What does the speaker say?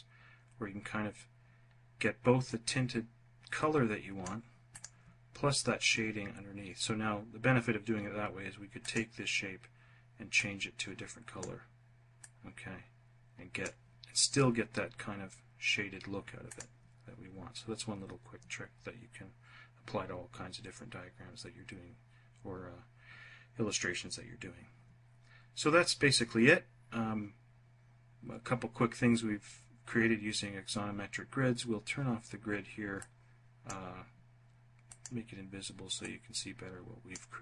where you can kind of get both the tinted color that you want plus that shading underneath. So now the benefit of doing it that way is we could take this shape and change it to a different color, okay, and still get that kind of shaded look out of it that we want. So that's one little quick trick that you can apply to all kinds of different diagrams that you're doing or illustrations that you're doing. So that's basically it. A couple quick things we've created using axonometric grids. We'll turn off the grid here, make it invisible so you can see better what we've created.